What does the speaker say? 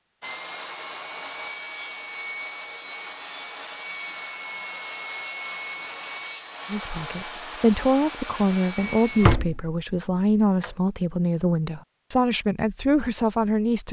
in his pocket, then tore off the corner of an old newspaper which was lying on a small table near the window. Astonishment, and threw herself on her knees to